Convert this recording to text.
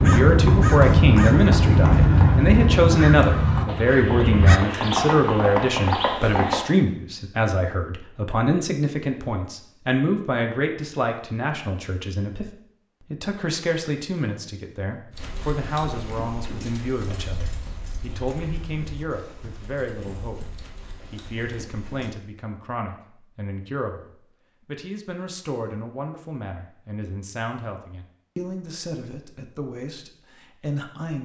A year or two before I came their minister died, and they had chosen another, a very worthy man of considerable erudition, but of extreme views, as I heard, upon insignificant points, and moved by a great dislike to national churches and episcopacy. It took her scarcely 2 minutes to get there, for the houses were almost within view of each other. He told me he came to Europe with very little hope. He feared his complaint had become chronic and incurable, but he has been restored in a wonderful manner, and is in sound health again. Feeling the set of it at the waist, and eyeing